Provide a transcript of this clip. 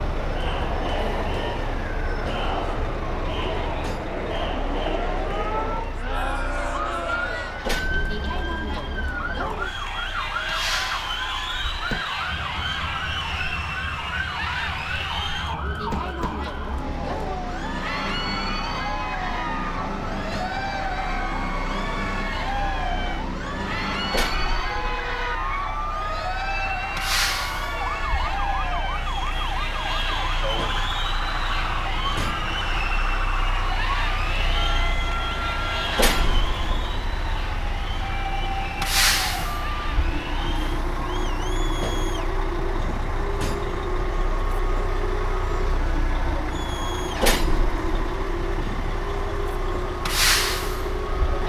(no speech)